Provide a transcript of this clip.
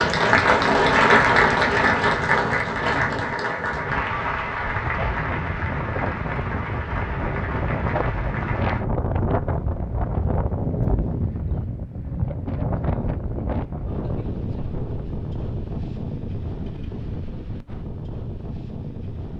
(no speech)